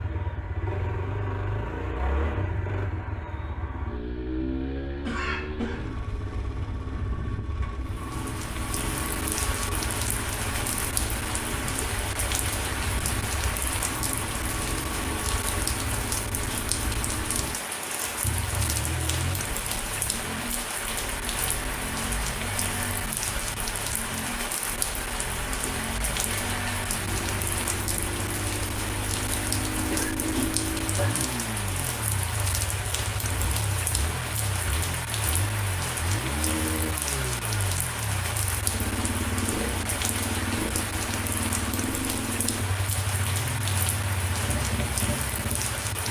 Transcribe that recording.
(no speech)